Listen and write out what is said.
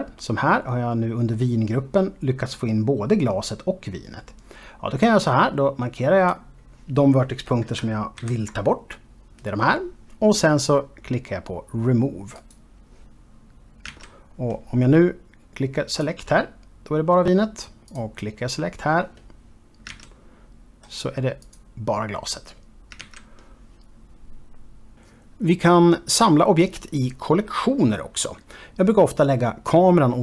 som här har jag nu under vingruppen lyckats få in både glaset och vinet. Ja, då kan jag så här, då markerar jag de vertexpunkter som jag vill ta bort. Det är de här. Och sen så klickar jag på Remove. Och om jag nu klickar Select här, då är det bara vinet. Och klickar jag Select här så är det bara glaset. Vi kan samla objekt i kollektioner också. Jag brukar ofta lägga kameran